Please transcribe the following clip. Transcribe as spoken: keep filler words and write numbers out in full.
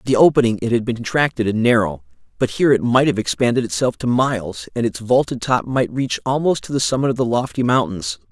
The opening, it had been contracted and narrow, but here it might have expanded itself to miles, and its vaulted top might reach almost to the summit of the lofty mountains.